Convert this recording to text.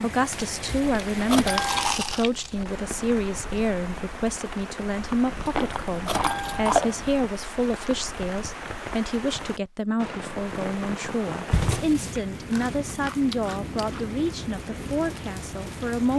Augustus, too, I remember, approached me with a serious air and requested me to lend him a pocket comb, as his hair was full of fish scales, and he wished to get them out before going on shore. This instant, another sudden yaw brought the region of the forecastle for a moment